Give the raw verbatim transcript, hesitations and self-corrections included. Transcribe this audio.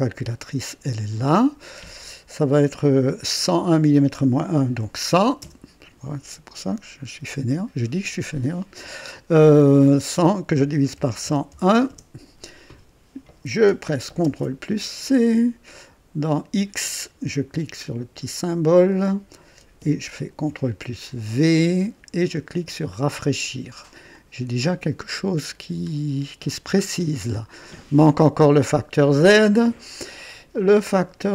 calculatrice, elle est là. Ça va être cent un millimètres moins un, donc cent. C'est pour ça que je suis fainéant. Je dis que je suis fainéant. Euh, cent que je divise par cent un. Je presse contrôle plus C. Dans X, je clique sur le petit symbole. Et je fais contrôle plus V. Et je clique sur rafraîchir. J'ai déjà quelque chose qui, qui se précise là. Manque encore le facteur Z. Le facteur